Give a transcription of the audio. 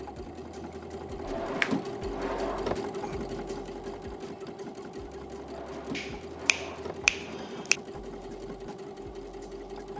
(no speech)